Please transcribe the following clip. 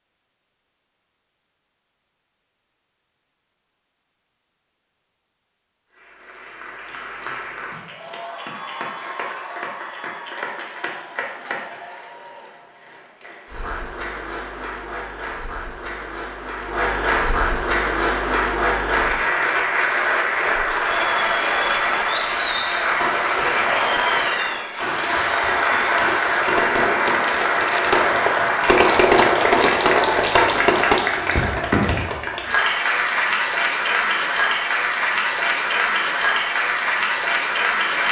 (no speech)